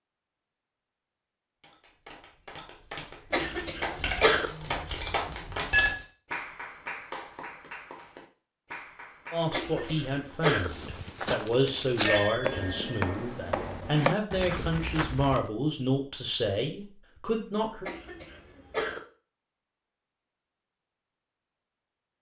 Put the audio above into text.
Ask what he had found that was so large and smooth, and have their country's marbles naught to say? Could not